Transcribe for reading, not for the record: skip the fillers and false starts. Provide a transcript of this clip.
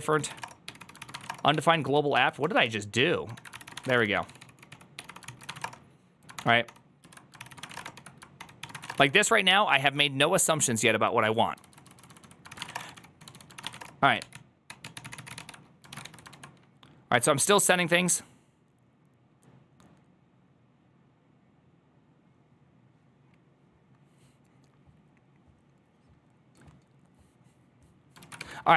different. Undefined global app. What did I just do? There we go. All right. Like this right now, I have made no assumptions yet about what I want. All right. All right, so I'm still sending things. All